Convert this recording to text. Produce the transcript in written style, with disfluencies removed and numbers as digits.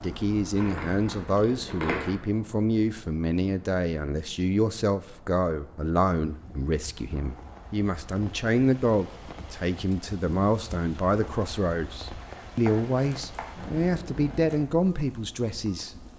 Dickie is in the hands of those who will keep him from you for many a day, unless you yourself go alone and rescue him. You must unchain the dog and take him to the milestone by the crossroads. Always? We have to be dead and gone people's dresses.